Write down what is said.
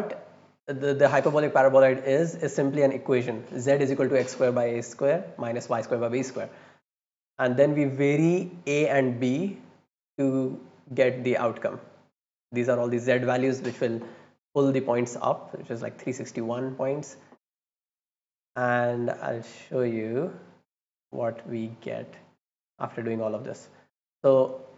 the hyperbolic paraboloid is simply an equation. Z is equal to x square by a square minus y square by b square. And then we vary a and b to get the outcome. These are all the z values which will pull the points up, which is like 361 points. And I'll show you what we get after doing all of this. So